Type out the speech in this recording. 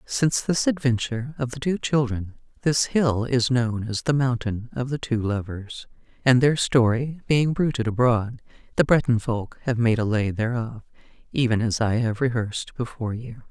Since this adventure of the 2 children, this hill is known as the Mountain of the 2 Lovers, and their story being bruited abroad, the Breton folk have made a lay thereof, even as I have rehearsed before you.